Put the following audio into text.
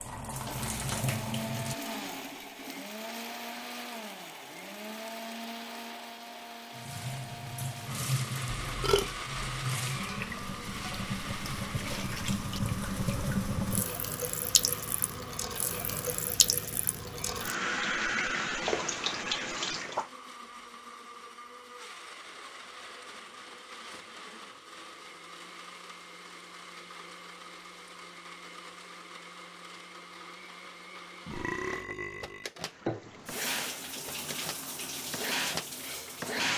(no speech)